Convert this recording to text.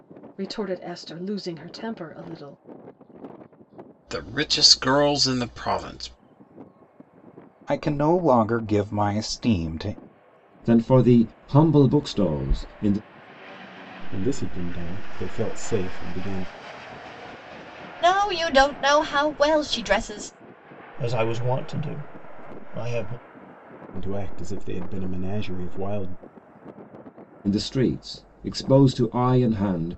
retorted Esther, losing her temper a little. The richest girls in the province. I can no longer give my esteem to... than for the humble bookstalls in the... When this had been done, they felt safe and began... No, you don't know how well she dresses. As I was wont to do. I have... and to act as if they had been a menagerie of wild... In the streets, exposed to eye and hand,